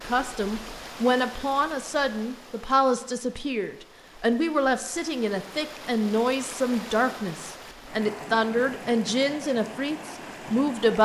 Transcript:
custom, when upon a sudden the palace disappeared, and we were left sitting in a thick and noisome darkness, and it thundered, and jinns and afrits moved about